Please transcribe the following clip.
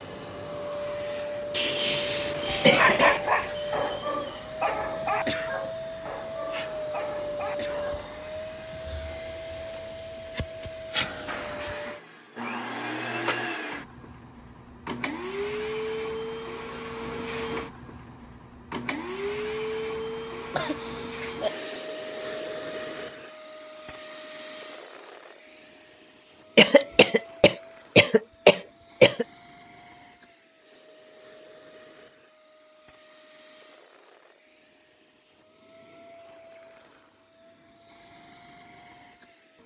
(no speech)